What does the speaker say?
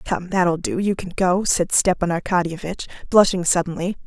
"Come, that'll do, you can go," said Stepan Arkadyevitch, blushing suddenly.